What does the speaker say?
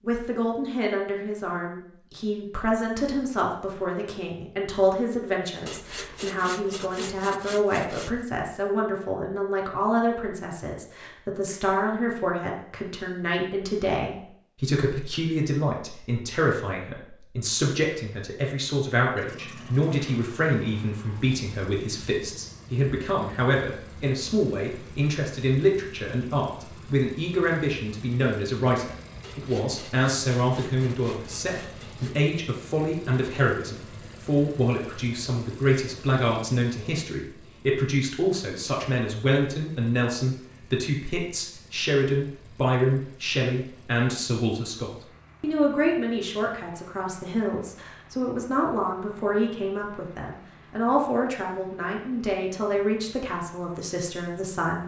With the golden hen under his arm he presented himself before the King, and told his adventures, and how he was going to have for a wife a princess so wonderful and unlike all other princesses that the star on her forehead could turn night into day. He took a peculiar delight in terrifying her, in subjecting her to every sort of outrage, nor did he refrain even from beating her with his fists. He had become, however, in a small way, interested in literature and art, with an eager ambition to be known as a writer. It was, as Sir Arthur Conan Doyle has said, an age of folly and of heroism, for while it produced some of the greatest blackguards known to history, it produced also such men as Wellington and Nelson, the two Pitts, Sheridan, Byron, Shelley, and Sir Walter Scott. He knew a great many shortcuts across the hills, so it was not long before he came up with them, and all four travelled night and day till they reached the castle of the Sister of the Sun.